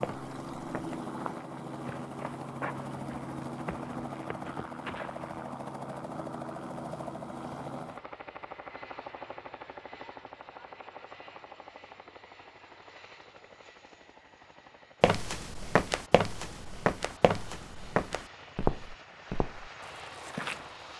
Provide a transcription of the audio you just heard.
(no speech)